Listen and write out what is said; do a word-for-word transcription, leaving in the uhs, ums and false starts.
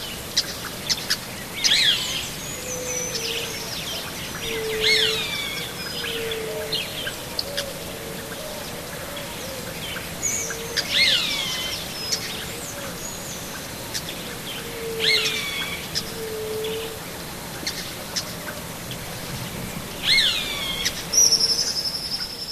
(no speech)